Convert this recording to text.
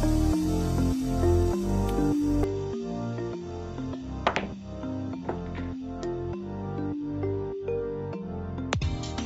(no speech)